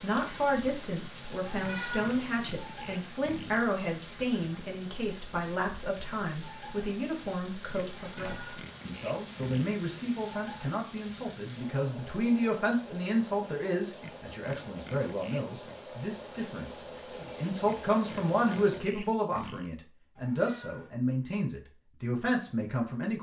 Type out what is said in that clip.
Not far distant were found stone hatchets and flint arrowheads stained and encased by lapse of time with a uniform coat of rust. Themselves, though they may receive offense, cannot be insulted, because between the offense and the insult there is, as your excellence very well knows, this difference. Insult comes from one who is capable of offering it, and does so, and maintains it. The offense may come from any